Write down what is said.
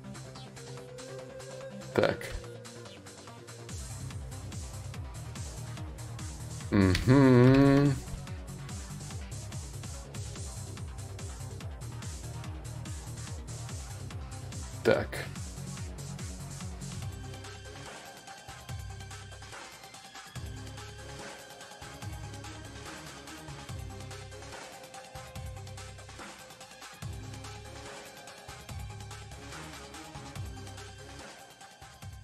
Так. Угу. Так.